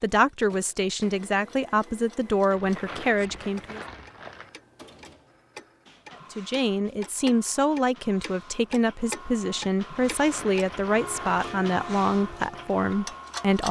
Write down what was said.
The doctor was stationed exactly opposite the door when her carriage came to us. To Jane, it seemed so like him to have taken up his position precisely at the right spot on that long platform, and